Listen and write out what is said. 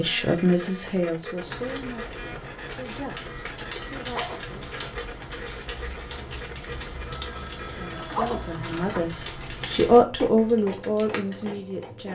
Of Mrs. Hales was so much, so just, so thoughtful. Hers and her mother's. She ought to overlook all intermediate